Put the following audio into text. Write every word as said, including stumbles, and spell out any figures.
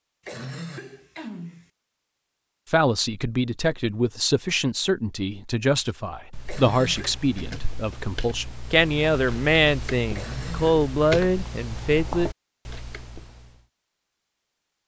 Fallacy could be detected with sufficient certainty to justify the harsh expedient of compulsion. Count any other man thing, cold-blooded and faithless.